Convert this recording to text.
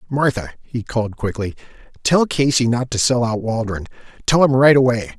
"Martha," he called quickly, "tell Casey not to sell out Waldron. Tell him right away.